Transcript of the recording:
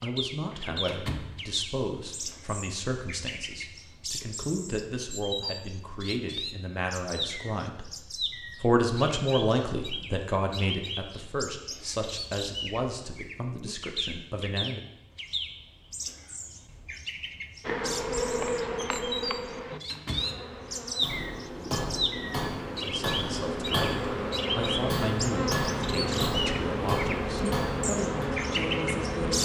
I was not, however, disposed from these circumstances to conclude that this world had been created in the manner I described, for it is much more likely that God made it at the first such as it was to be from the description of inanimate.